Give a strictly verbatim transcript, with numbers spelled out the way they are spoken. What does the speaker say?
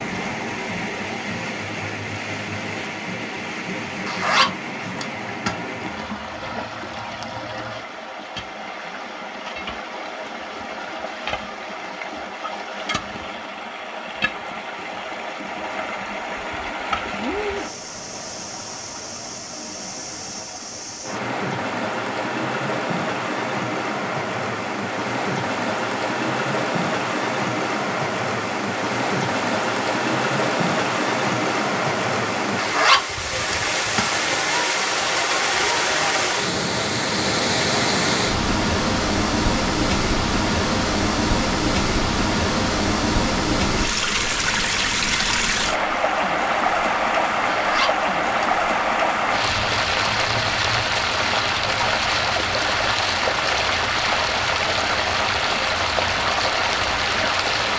(no speech)